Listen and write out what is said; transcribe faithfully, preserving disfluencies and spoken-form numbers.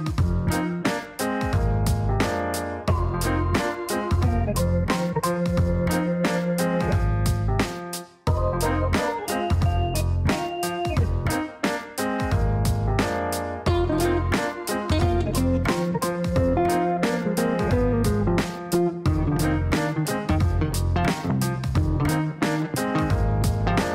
(no speech)